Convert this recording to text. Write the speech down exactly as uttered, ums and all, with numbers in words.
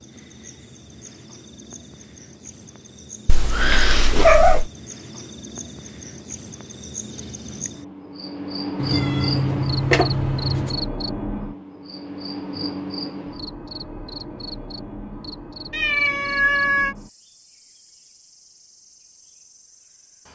(no speech)